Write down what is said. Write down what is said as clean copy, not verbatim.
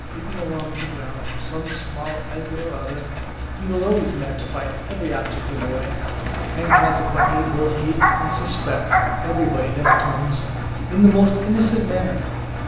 Even along the ground, some small height or other, he will always magnify every object in the way, and consequently will hate and suspect every way that comes in the most innocent manner.